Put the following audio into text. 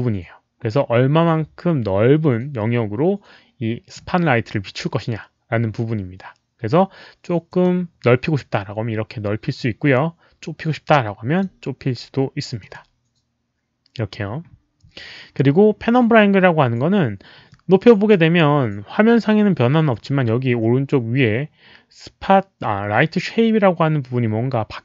부분이에요. 그래서 얼마만큼 넓은 영역으로 이 스팟라이트를 비출 것이냐 라는 부분입니다. 그래서 조금 넓히고 싶다라고 하면 이렇게 넓힐 수 있고요. 좁히고 싶다라고 하면 좁힐 수도 있습니다. 이렇게요. 그리고 페넘브라 앵글이라고 하는 거는 높여보게 되면 화면상에는 변화는 없지만 여기 오른쪽 위에 라이트 쉐입이라고 하는 부분이 뭔가